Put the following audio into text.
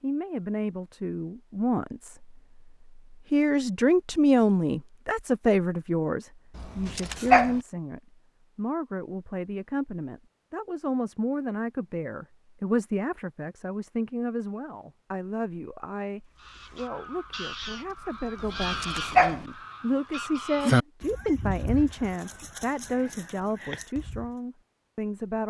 He may have been able to once. "Here's Drink to Me Only. That's a favorite of yours. You should hear him sing it. Margaret will play the accompaniment." That was almost more than I could bear. It was the after effects I was thinking of as well. "I love you. Well, look here. Perhaps I better go back and just leave." "Lucas," he said, "do you think by any chance that dose of jalap was too strong?" "Things about